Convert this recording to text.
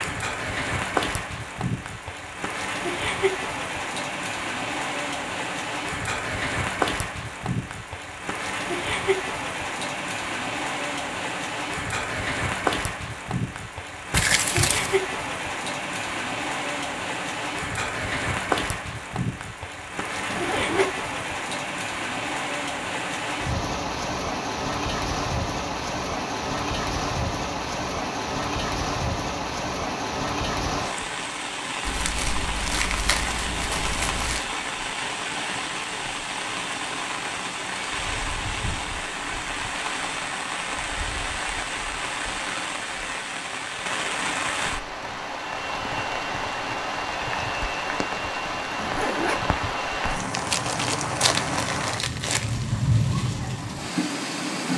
(no speech)